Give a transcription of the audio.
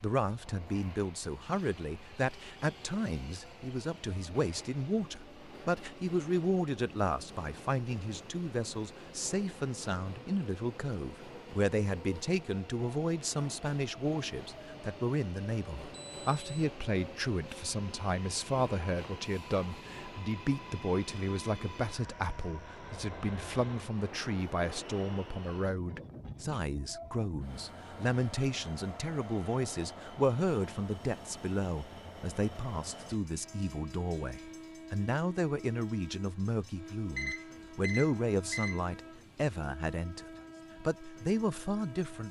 The raft had been built so hurriedly that, at times, he was up to his waist in water. But he was rewarded at last by finding his 2 vessels safe and sound in a little cove, where they had been taken to avoid some Spanish warships that were in the neighborhood. After he had played truant for some time, his father heard what he had done, and he beat the boy till he was like a battered apple that had been flung from the tree by a storm upon a road. Sighs, groans, lamentations, and terrible voices were heard from the depths below as they passed through this evil doorway. And now they were in a region of murky gloom, where no ray of sunlight ever had entered. But they were far different